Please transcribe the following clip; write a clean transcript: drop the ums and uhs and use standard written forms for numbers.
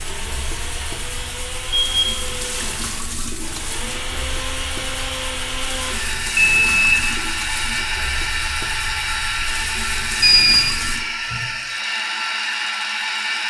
(no speech)